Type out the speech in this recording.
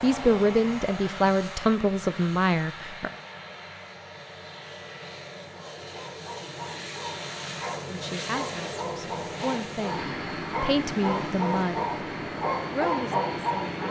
These beribboned and beflowered tumbrils of mire are and she has masters. One thing. Paint me the mud. Rome is all the same.